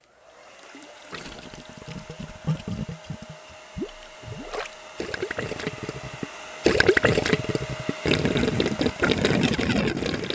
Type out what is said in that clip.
(no speech)